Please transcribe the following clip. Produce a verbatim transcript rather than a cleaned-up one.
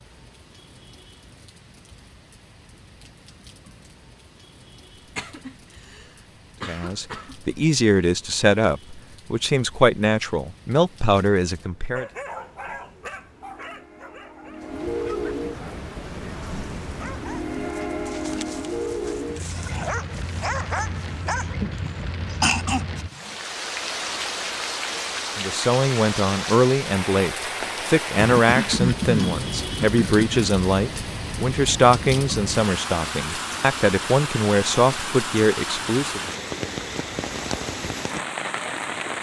As, the easier it is to set up, which seems quite natural. Milk powder is a comparative... The sewing went on early and late. Thick anoraks and thin ones, heavy breeches and light, winter stockings and summer stockings. The fact that if one can wear soft footgear exclusively...